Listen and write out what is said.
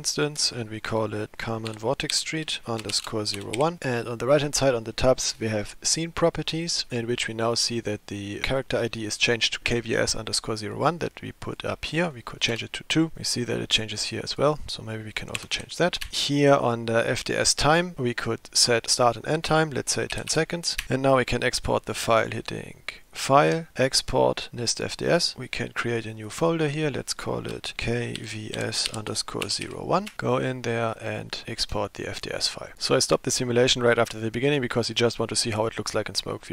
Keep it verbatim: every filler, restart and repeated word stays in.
instance, and we call it Common Vortex Street underscore zero one. And on the right hand side on the tabs we have scene properties, in which we now see that the character I D is changed to K V S underscore zero one that we put up here. We could change it to two. We see that it changes here as well, so maybe we can also change that. Here on the F D S time we could set start and end time, let's say ten seconds, and now we can export the file hitting File, Export, N I S T F D S. We can create a new folder here, let's call it K V S underscore zero one. Go in there and export the F D S file. So I stopped the simulation right after the beginning because you just want to see how it looks like in SmokeView.